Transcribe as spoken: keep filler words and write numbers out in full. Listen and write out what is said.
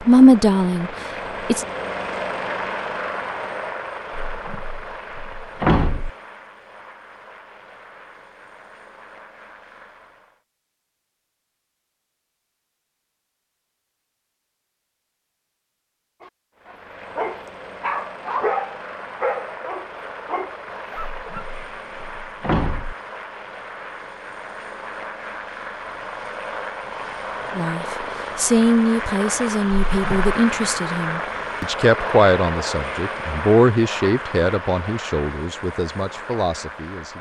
Mama, darling, it's... life, seeing new places and new people that interested him. He kept quiet on the subject and bore his shaved head upon his shoulders with as much philosophy as he